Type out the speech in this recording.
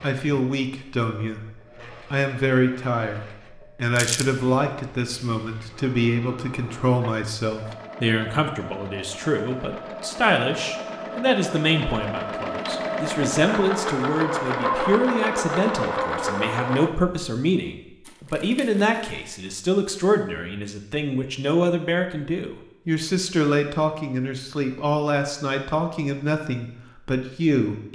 I feel weak, Donya. I am very tired, and I should have liked at this moment to be able to control myself. They are uncomfortable, it is true, but stylish, and that is the main point about clothes. This resemblance to words may be purely accidental, of course, and may have no purpose or meaning. But even in that case, it is still extraordinary and is a thing which no other bear can do. Your sister lay talking in her sleep all last night, talking of nothing but you.